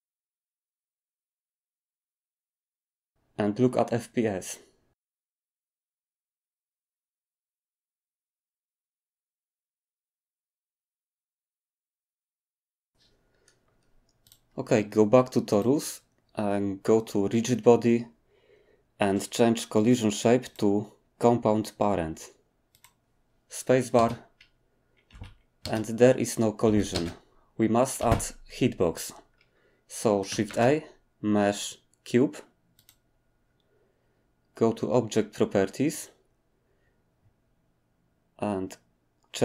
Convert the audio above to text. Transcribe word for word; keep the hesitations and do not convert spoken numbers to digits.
and look at F P S. Okay, go back to Torus and go to Rigid Body and change collision shape to Compound Parent. Spacebar, and there is no collision. We must add hitbox. So Shift A, Mesh Cube, go to Object Properties and